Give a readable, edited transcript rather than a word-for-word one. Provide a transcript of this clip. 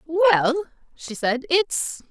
"Well," she said, "it's